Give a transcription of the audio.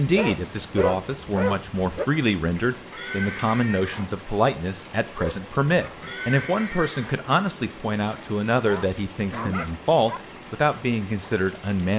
Indeed, if this good office were much more freely rendered than the common notions of politeness at present permit, and if one person could honestly point out to another that he thinks him in fault, without being considered unmannerly